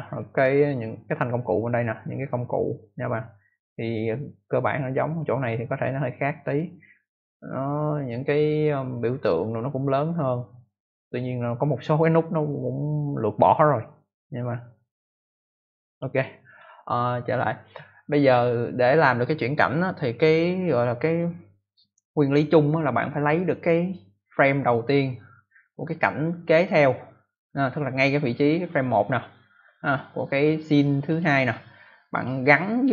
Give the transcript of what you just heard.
những cái thanh công cụ bên đây nè, những cái công cụ nha bạn, thì cơ bản nó giống, chỗ này thì có thể nó hơi khác tí, những cái biểu tượng nó cũng lớn hơn, tuy nhiên nó có một số cái nút nó cũng lược bỏ rồi nha bạn. Ok, trở lại bây giờ để làm được cái chuyển cảnh á, thì cái gọi là cái nguyên lý chung á, là bạn phải lấy được cái frame đầu tiên của cái cảnh kế theo, tức là ngay cái vị trí cái frame 1 nè, của cái scene thứ hai nè, bạn gắn